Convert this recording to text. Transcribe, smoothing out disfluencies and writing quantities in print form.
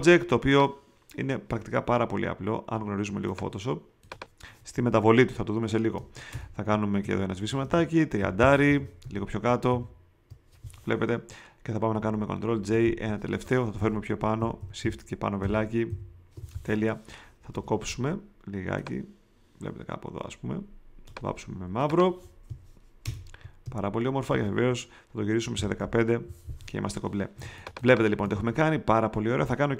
project, το οποίο είναι πρακτικά πάρα πολύ απλό, αν γνωρίζουμε λίγο Photoshop. Στη μεταβολή του θα το δούμε σε λίγο. Θα κάνουμε και εδώ ένα σβήσιματάκι, 30, λίγο πιο κάτω. Βλέπετε. Και θα πάμε να κάνουμε Ctrl-J, ένα τελευταίο, θα το φέρουμε πιο πάνω, Shift και πάνω βελάκι. Τέλεια. Θα το κόψουμε λιγάκι. Βλέπετε κάπου εδώ, ας πούμε. Θα το βάψουμε με μαύρο. Πάρα πολύ όμορφα και βεβαίως θα το γυρίσουμε σε 15 και είμαστε κομπλέ. Βλέπετε λοιπόν τι έχουμε κάνει. Πάρα πολύ ωραία. Θα κάνω